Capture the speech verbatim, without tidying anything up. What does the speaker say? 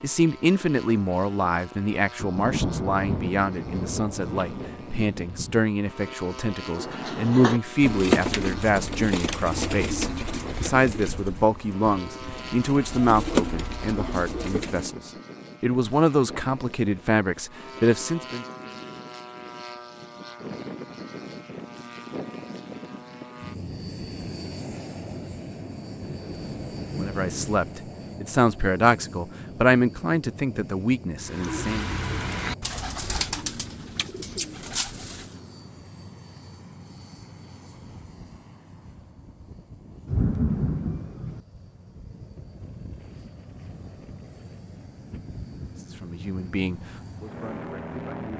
It seemed infinitely more alive than the actual Martians lying beyond it in the sunset light, panting, stirring ineffectual tentacles, and moving feebly after their vast journey across space. Besides this were the bulky lungs, into which the mouth opened, and the heart and its vessels. It was one of those complicated fabrics that have since been whenever I slept. It sounds paradoxical, but I am inclined to think that the weakness and insanity from a human being was brought directly by me.